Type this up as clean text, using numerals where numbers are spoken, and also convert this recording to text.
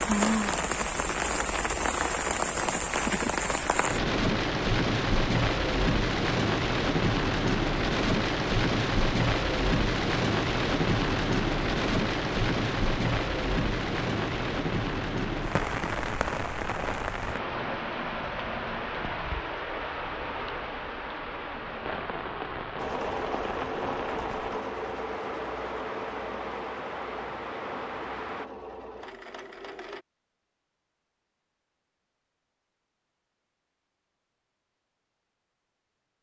(no speech)